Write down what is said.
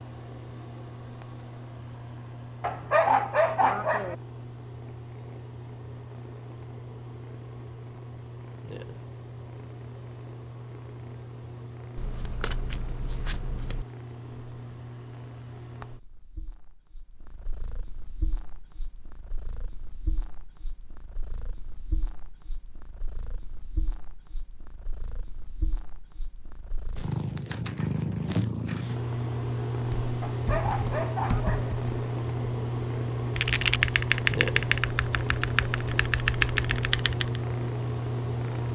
Oke. Ya. Ya.